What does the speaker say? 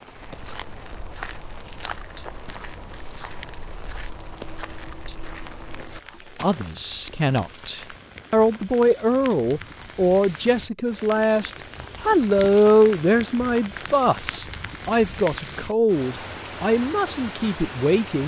Others cannot. Harold the Boy Earl, or Jessica's last, "Hello, there's my bus. I've got a cold. I mustn't keep it waiting."